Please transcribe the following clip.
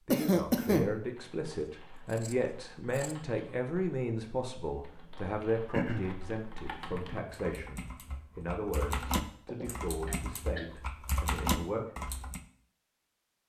These are clear and explicit, and yet men take every means possible to have their property exempted from taxation. In other words, to defraud the state and in the work